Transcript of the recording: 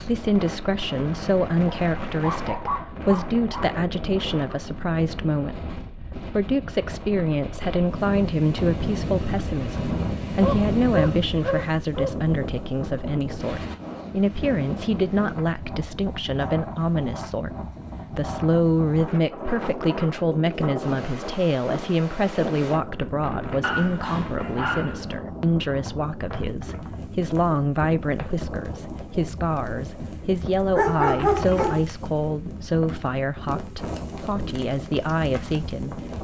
This indiscretion, so uncharacteristic, was due to the agitation of a surprised moment. For Duke's experience had inclined him to a peaceful pessimism, and he had no ambition for hazardous undertakings of any sort. In appearance he did not lack distinction of an ominous sort. The slow, rhythmic, perfectly controlled mechanism of his tail as he impressively walked abroad was incomparably sinister. The dangerous walk of his long, vibrant whiskers, his scars, his yellow eye, so ice-cold, so fire-hot, haughty as the eye of Satan,